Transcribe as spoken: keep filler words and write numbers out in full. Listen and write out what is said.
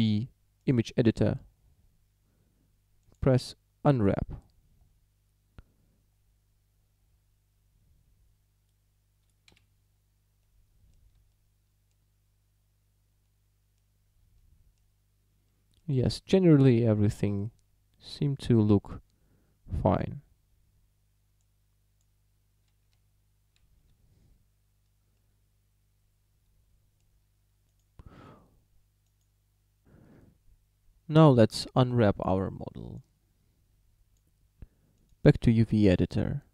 the image editor. Press unwrap. Yes, generally everything seemed to look fine. Now let's unwrap our model. Back to U V editor.